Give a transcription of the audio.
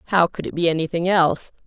How could it be anything else?